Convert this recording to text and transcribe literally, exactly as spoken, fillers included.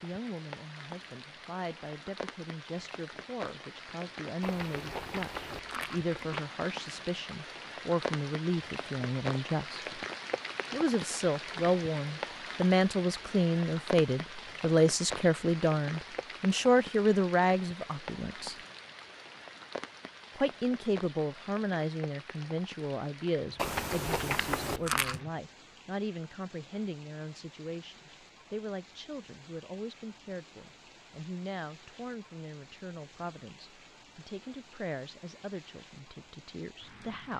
The young woman and her husband replied by a deprecating gesture of horror which caused the unknown lady to flush, either for her harsh suspicion or from the relief of feeling it unjust. It was of silk, well worn. The mantle was clean, though faded, the laces carefully darned. In short, here were the rags of opulence. Quite incapable of harmonizing their conventional ideas with exigencies of ordinary life, not even comprehending their own situation, they were like children who had always been cared for, and who now, torn from their maternal providence, were taken to prayers as other children take to tears. The how,